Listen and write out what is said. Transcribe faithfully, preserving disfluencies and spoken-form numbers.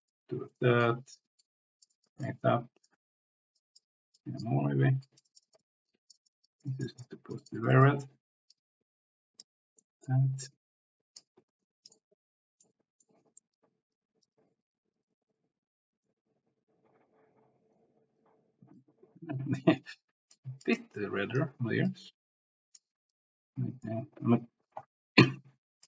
do a third like that. And more maybe. This is supposed to be very red. That. A bit redder, my ears. Okay.